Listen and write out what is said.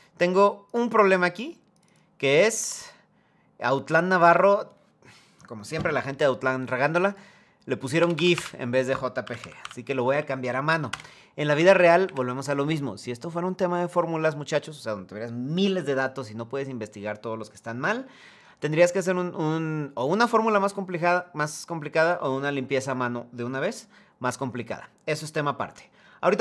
Tengo un problema aquí, que es Outland Navarro, como siempre la gente de Outland regándola, le pusieron GIF en vez de JPG, así que lo voy a cambiar a mano. En la vida real volvemos a lo mismo. Si esto fuera un tema de fórmulas, muchachos, o sea, donde tuvieras miles de datos y no puedes investigar todos los que están mal, tendrías que hacer o una fórmula más complicada o una limpieza a mano de una vez más complicada. Eso es tema aparte.